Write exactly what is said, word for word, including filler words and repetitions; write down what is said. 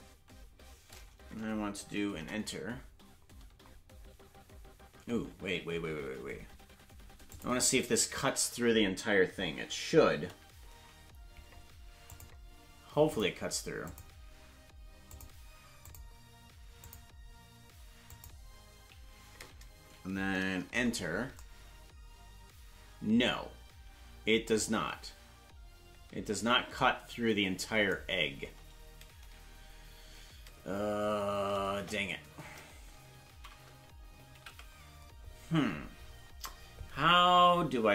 And then I want to do an enter. Ooh, wait, wait, wait, wait, wait, wait. I want to see if this cuts through the entire thing. It should. Hopefully it cuts through. And then enter. No, it does not. It does not cut through the entire egg. Uh, dang it. Hmm. How do I